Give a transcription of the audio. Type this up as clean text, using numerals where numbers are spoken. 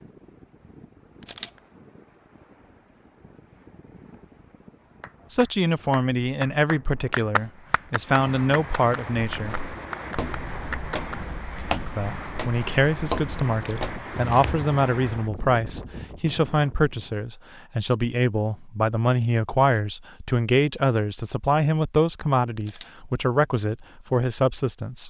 Such uniformity in every particular is found in no part of nature. That when he carries his goods to market, and offers them at a reasonable price, he shall find purchasers, and shall be able, by the money he acquires, to engage others to supply him with those commodities which are requisite for his subsistence.